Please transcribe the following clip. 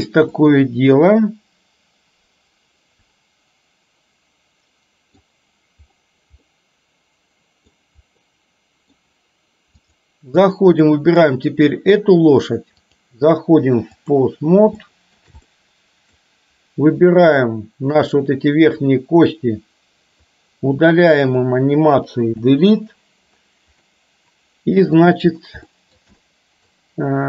такое дело. Заходим, выбираем теперь эту лошадь. Заходим в PostMod. Выбираем наши вот эти верхние кости. Удаляем им анимации Delete. И значит